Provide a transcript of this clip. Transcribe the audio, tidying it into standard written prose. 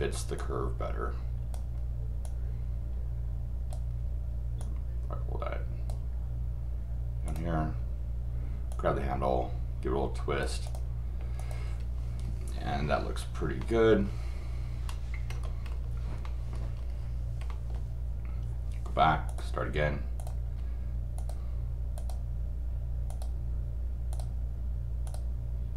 fits the curve better. Pull that down here, grab the handle, give it a little twist, and that looks pretty good. Go back, start again.